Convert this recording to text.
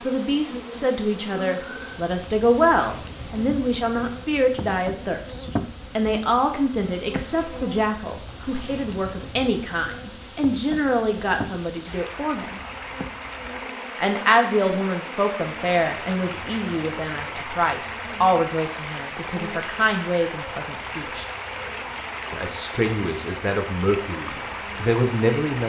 For the beasts said to each other, "Let us dig a well, and then we shall not fear to die of thirst." And they all consented except the Jackal, who hated work of any kind, and generally got somebody to do it for him. And as the old woman spoke them fair, and was easy with them as to price, all rejoiced in her, because of her kind ways and pleasant speech. As strenuous as that of Mercury, there was never enough